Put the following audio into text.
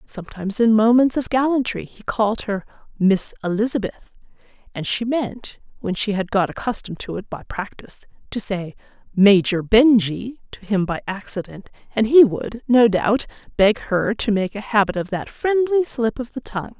Sometimes in moments of gallantry he called her Miss Elizabeth, and she meant, when she had got accustomed to it by practice, to say Major Benjy to him by accident, and he would, no doubt, beg her to make a habit of that friendly slip of the tongue.